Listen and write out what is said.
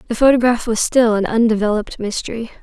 The photograph was still an undeveloped mystery.